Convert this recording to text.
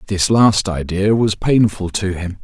This last idea was painful to him.